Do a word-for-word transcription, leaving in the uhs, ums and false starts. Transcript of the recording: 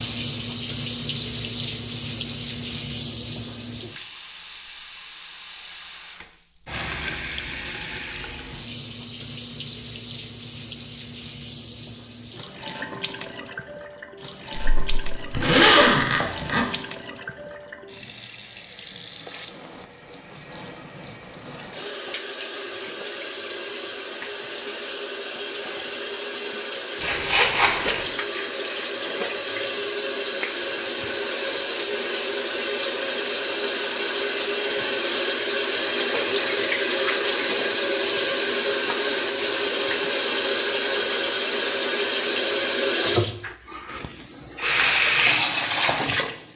(no speech)